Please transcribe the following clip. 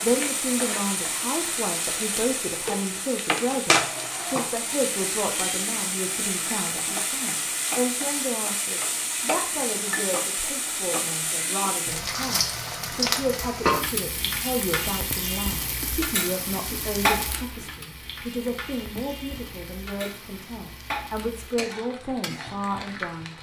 Then the king demanded how it was that he boasted of having killed the dragon, since the heads were brought by the man who was being crowned at his side. And Chengdu answered, that fellow deserves a pasteboard answer rather than a crown, since he has had the impudence to tell you about some land. Pity you have not the oldest tapestry, which is a thing more beautiful than words can tell, and would spread your fame far and wide.